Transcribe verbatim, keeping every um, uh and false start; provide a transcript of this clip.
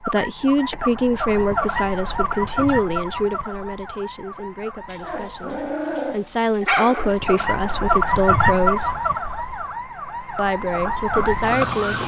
But that huge, creaking framework beside us would continually intrude upon our meditations and break up our discussions, and silence all poetry for us with its dull prose. Library, with a desire to know